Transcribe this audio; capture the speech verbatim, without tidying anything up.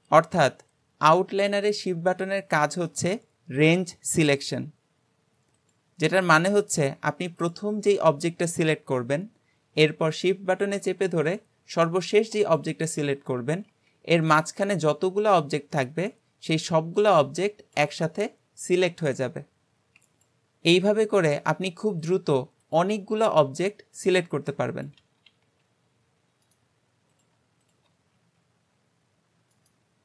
অর্থাৎ আউটলাইনারে শিফট বাটনের কাজ হচ্ছে রেঞ্জ সিলেকশন, যেটার মানে হচ্ছে আপনি প্রথম যেই অবজেক্টটা সিলেক্ট করবেন, এরপর শিফট বাটনে চেপে ধরে সর্বশেষ যেই অবজেক্টটা সিলেক্ট করবেন, এর মাঝখানে যতগুলো অবজেক্ট থাকবে সেই সবগুলো অবজেক্ট একসাথে সিলেক্ট হয়ে যাবে। এইভাবে করে আপনি খুব দ্রুত অনেকগুলো অবজেক্ট সিলেক্ট করতে পারবেন।